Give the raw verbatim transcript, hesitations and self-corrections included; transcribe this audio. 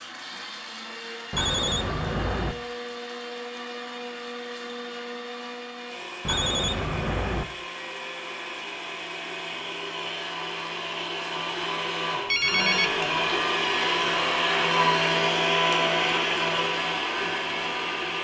(no speech)